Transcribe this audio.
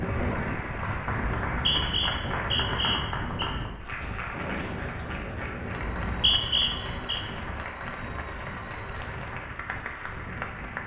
(no speech)